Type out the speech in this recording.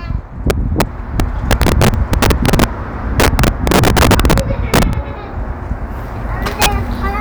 (no speech)